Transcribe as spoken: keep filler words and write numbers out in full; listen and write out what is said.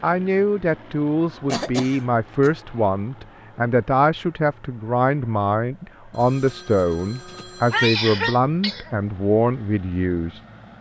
I knew that tools would be my first want, and that I should have to grind mine on the stone, as they were blunt and worn with use.